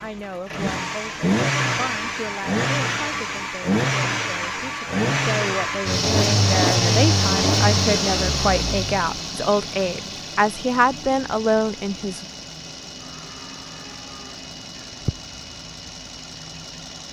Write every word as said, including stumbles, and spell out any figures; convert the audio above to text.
I know of one baker trying to allow all types of birds to say what they were doing there in the daytime I could never quite make out. His old age, as he had been alone in his